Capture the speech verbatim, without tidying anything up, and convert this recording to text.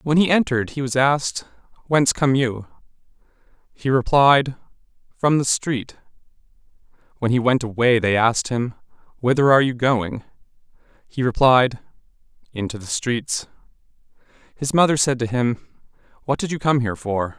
When he entered, he was asked, "Whence come you?" He replied, "From the street." When he went away, they asked him, "Whither are you going?" He replied, "Into the streets." His mother said to him, "What did you come here for?"